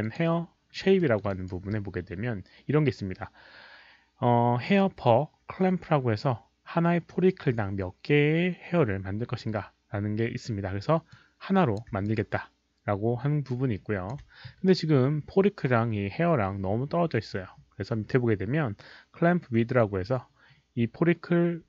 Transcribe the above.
헤어 쉐입이라고 하는 부분에 보게 되면 이런 게 있습니다. 헤어 퍼 클램프라고 해서 하나의 포리클당 몇 개의 헤어를 만들 것인가 라는 게 있습니다. 그래서 하나로 만들겠다 라고 하는 부분이 있고요. 근데 지금 포리클랑 이 헤어랑 너무 떨어져 있어요. 그래서 밑에 보게 되면 클램프 위드라고 해서 이 포리클